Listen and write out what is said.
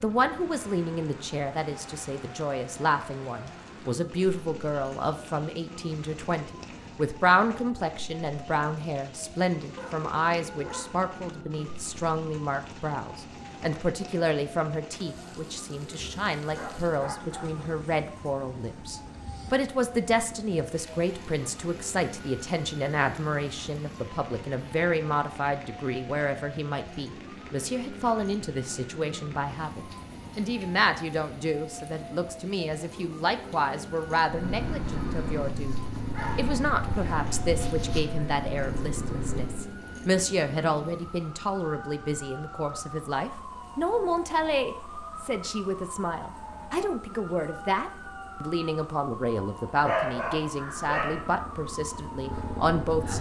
The one who was leaning in the chair, that is to say the joyous, laughing one, was a beautiful girl of from 18 to 20, with brown complexion and brown hair, splendid from eyes which sparkled beneath strongly marked brows, and particularly from her teeth, which seemed to shine like pearls between her red coral lips. But it was the destiny of this great prince to excite the attention and admiration of the public in a very modified degree wherever he might be. Monsieur had fallen into this situation by habit, and even that you don't do, so that it looks to me as if you likewise were rather negligent of your duty. It was not, perhaps, this which gave him that air of listlessness. Monsieur had already been tolerably busy in the course of his life. "No, Montalais," said she with a smile. "I don't think a word of that." Leaning upon the rail of the balcony, gazing sadly but persistently on both sides